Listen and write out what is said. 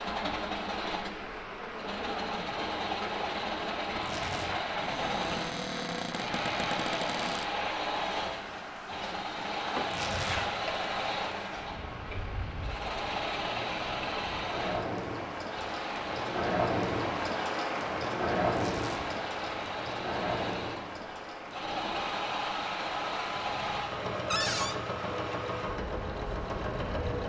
(no speech)